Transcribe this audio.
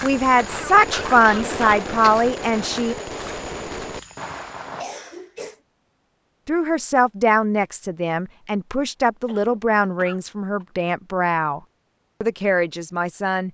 We've had such fun, sighed Polly, and she threw herself down next to them and pushed up the little brown rings from her damp brow. "The carriages, my son.